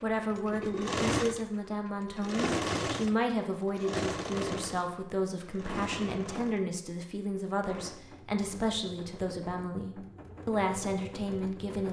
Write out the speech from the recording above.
Whatever were the weaknesses of Madame Montoni, she might have avoided to confuse herself with those of compassion and tenderness to the feelings of others, and especially to those of Emily. The last entertainment given in